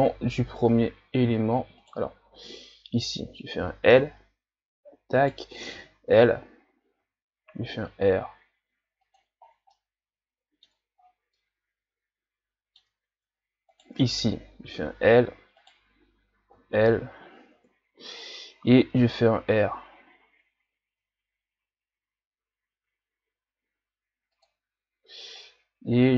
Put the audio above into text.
du premier élément. Alors ici tu fais un L, tac, L, tu fais un R, ici tu fais un L, L, et je fais un R. Et